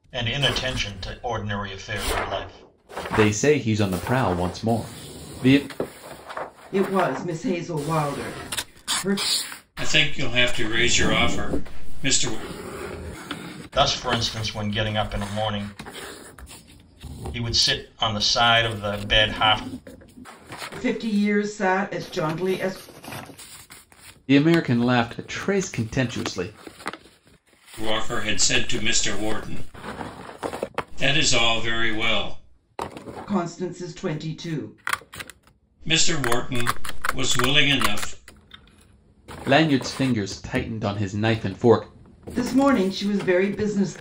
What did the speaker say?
and inattention to ordinary affairs of life. They say he's on the prowl once more. It was Miss Hazel Wilder. I think you'll have to raise your offer, Mr. Thus, for instance, when getting up in the morning, he would sit on the side of the bed half. 50 years sat as jauntily as... The American laughed a trace contemptuously. Walker had said to Mr. Wharton, "That is all very well." Constance is 22. Mr. Wharton was willing enough. Lanyard's fingers tightened on his knife and fork. This morning she was very business.